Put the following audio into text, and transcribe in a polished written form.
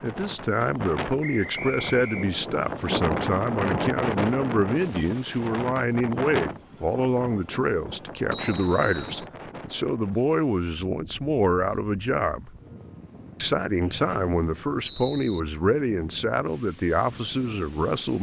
At this time, the Pony Express had to be stopped for some time on account of the number of Indians who were lying in wait all along the trails to capture the riders. So the boy was once more out of a job. Exciting time when the first pony was ready and saddled at the offices of Russell